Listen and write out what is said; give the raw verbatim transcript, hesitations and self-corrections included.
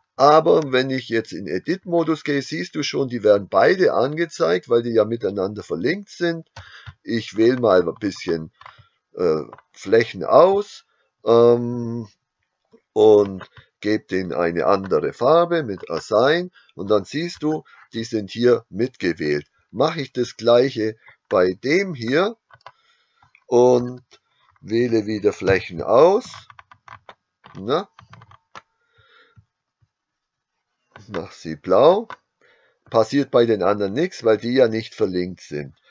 Aber wenn ich jetzt in Edit-Modus gehe, siehst du schon, die werden beide angezeigt, weil die ja miteinander verlinkt sind. Ich wähle mal ein bisschen äh, Flächen aus ähm, und gebe denen eine andere Farbe mit Assign und dann siehst du, die sind hier mitgewählt. Mache ich das gleiche bei dem hier und wähle wieder Flächen aus. Na? Mach sie blau. Passiert bei den anderen nichts, weil die ja nicht verlinkt sind.